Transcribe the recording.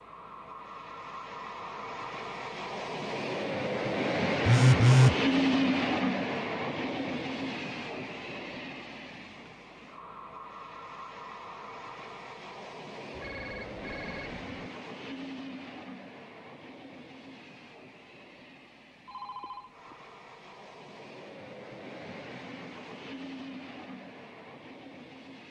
(no speech)